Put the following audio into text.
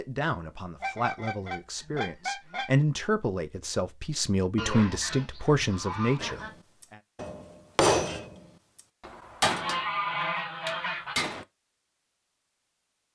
down upon the flat level of experience and interpolate itself piecemeal between distinct portions of nature.